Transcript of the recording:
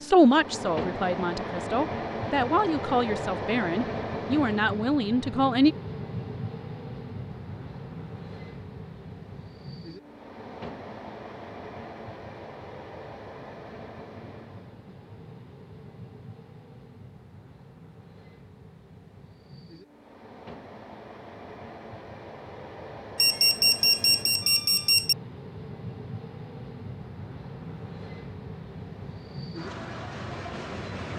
So much so, replied Monte Cristo, that while you call yourself Baron, you are not willing to call any...